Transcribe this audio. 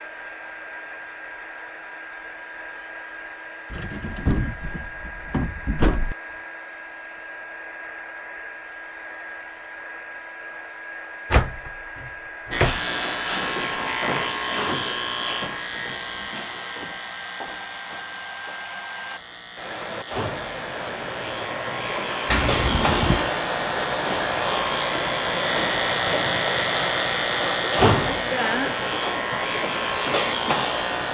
(no speech)